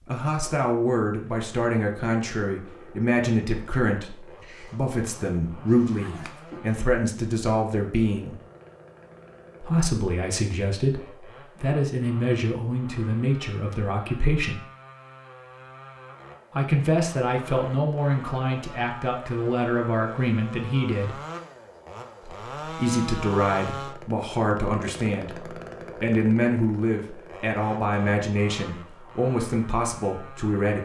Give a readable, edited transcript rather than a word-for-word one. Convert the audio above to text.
A hostile word, by starting a contrary, imaginative current, buffets them rudely and threatens to dissolve their being. Possibly, I suggested. That is in a measure owing to the nature of their occupation. I confess that I felt no more inclined to act up to the letter of our agreement than he did. Easy to deride, but hard to understand, and in men who live at all by imagination, almost impossible to eradicate.